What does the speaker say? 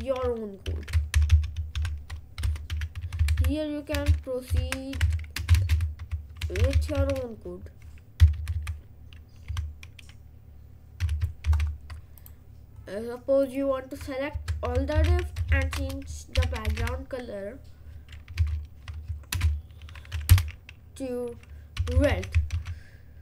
your own code. Here you can proceed with your own code. Suppose you want to select all the diff and change the background color to red.